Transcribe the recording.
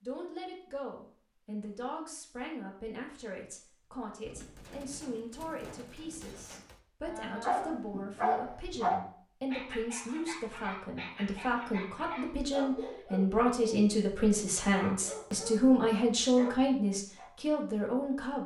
Don't let it go!" And the dogs sprang up and after it, caught it, and soon tore it to pieces. But out of the boar flew a pigeon, and the prince loosed the falcon, and the falcon caught the pigeon and brought it into the prince's hands. As to whom I had shown kindness killed their own cub.